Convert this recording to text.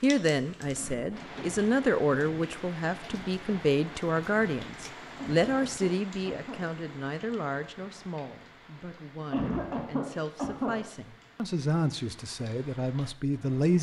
Here then, I said, is another order which will have to be conveyed to our guardians. Let our city be accounted neither large nor small, but one and self-sufficing. Francis Zancz used to say that I must be the lazy